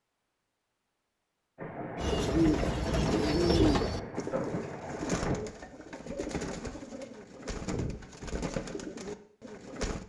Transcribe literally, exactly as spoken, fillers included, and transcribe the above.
(no speech)